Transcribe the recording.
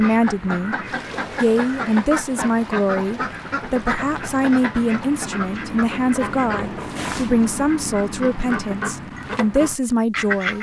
commanded me, yea, and this is my glory, that perhaps I may be an instrument in the hands of God, to bring some soul to repentance, and this is my joy.